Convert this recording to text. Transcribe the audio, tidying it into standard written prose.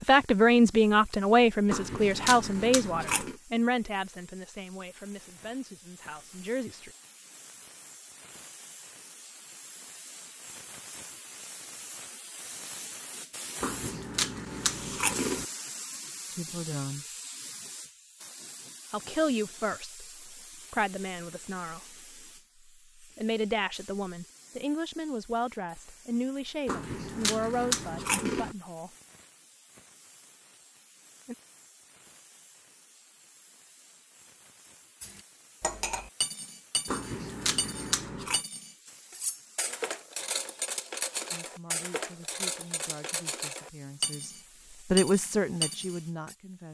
The fact of Vrains being often away from Mrs. Clear's house in Bayswater, and Wrent absent in the same way from Mrs. Bensusan's house in Jersey Street. People down. I'll kill you first, cried the man with a snarl, and made a dash at the woman. The Englishman was well dressed and newly shaven, and wore a rosebud in his buttonhole. Marguerite for the truth in regard to these disappearances, but it was certain that she would not confess